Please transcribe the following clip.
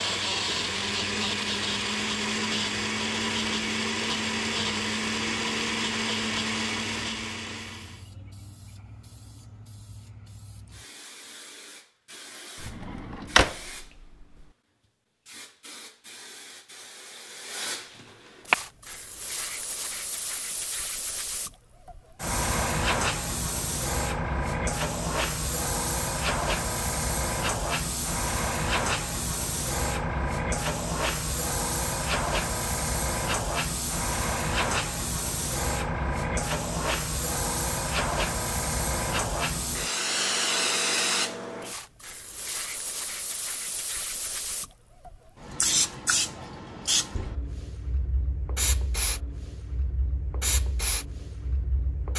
(no speech)